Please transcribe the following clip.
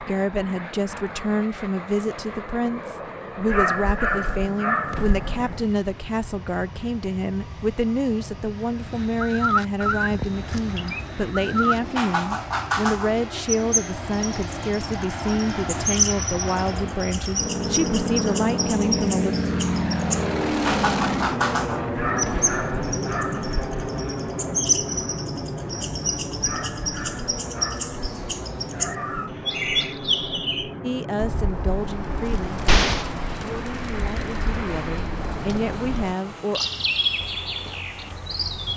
Garabin had just returned from a visit to the prince, who was rapidly failing, when the captain of the castle guard came to him with the news that the wonderful Marianna had arrived in the kingdom. But late in the afternoon, when the red shield of the sun could scarcely be seen through the tangle of the wildwood branches, she perceived a light coming from a little us indulging freely, yielding lightly to the other, and yet we have, or